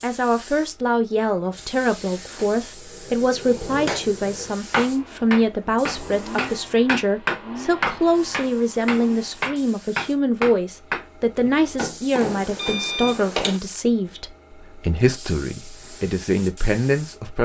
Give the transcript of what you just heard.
As our first loud yell of terror broke forth, it was replied to by something from near the bowsprit of the stranger, so closely resembling the scream of a human voice that the nicest ear might have been startled and deceived. In history, it is the independence of